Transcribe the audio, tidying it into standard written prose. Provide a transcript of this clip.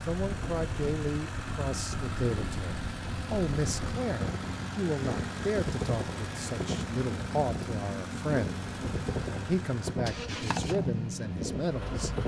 Someone cried gaily across the table to her. "Oh, Miss Claire, you will not dare to talk with such little awe to our friend. When he comes back with his ribbons and his medals,